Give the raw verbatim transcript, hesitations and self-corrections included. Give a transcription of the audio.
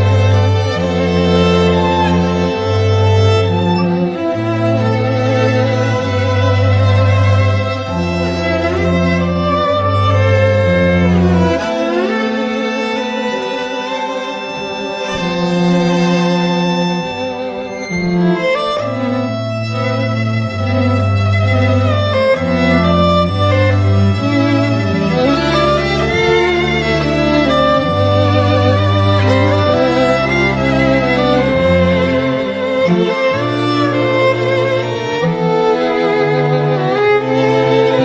(no speech)